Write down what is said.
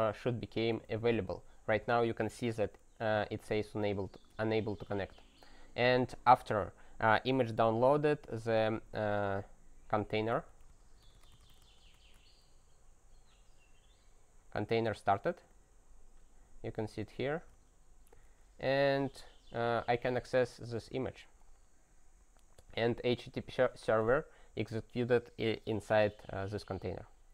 should become available. Right now you can see that it says unable to connect. And after image downloaded, the container started. You can see it here, and I can access this image, and HTTP server executed inside this container.